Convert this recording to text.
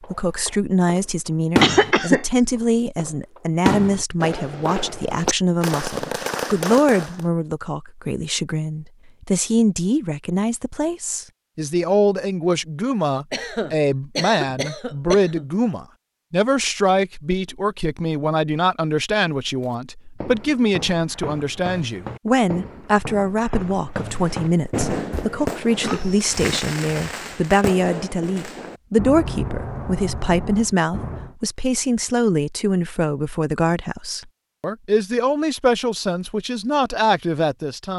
Lecoq scrutinized his demeanor as attentively as an anatomist might have watched the action of a muscle. "Good Lord," murmured Lecoq, greatly chagrined. "Does he indeed recognize the place?" "Is the old English Guma a man, Brid Guma? Never strike, beat, or kick me when I do not understand what you want, but give me a chance to understand you." When, after a rapid walk of 20 minutes, Lecoq reached the police station near the Barrière d'Italie, the doorkeeper, with his pipe in his mouth, was pacing slowly to and fro before the guardhouse. "Is the only special sense which is not active at this time.